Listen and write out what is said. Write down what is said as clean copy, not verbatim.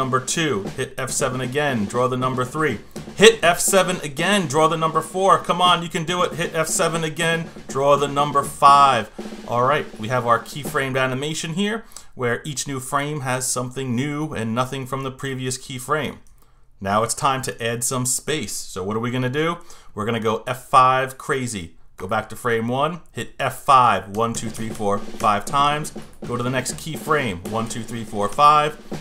number 2, hit F7 again, draw the number 3. Hit F7 again, draw the number 4. Come on, you can do it. Hit F7 again, draw the number 5. All right, we have our keyframed animation here, where each new frame has something new and nothing from the previous keyframe. Now it's time to add some space. So what are we gonna do? We're gonna go F5 crazy. Go back to frame 1, hit F5, 1, 2, 3, 4, 5 times. Go to the next keyframe, 1, 2, 3, 4, 5.